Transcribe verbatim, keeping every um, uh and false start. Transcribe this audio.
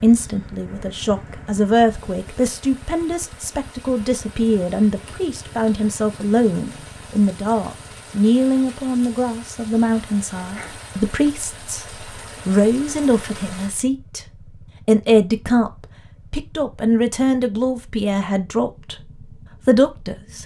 Instantly, with a shock as of earthquake, the stupendous spectacle disappeared, and the priest found himself alone, in the dark, kneeling upon the grass of the mountainside. The priests rose and offered him a seat. An aide-de-camp picked up and returned a glove Pierre had dropped. The doctors